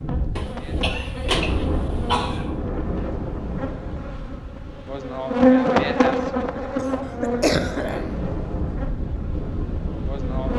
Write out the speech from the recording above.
Was noch mehr das? Was noch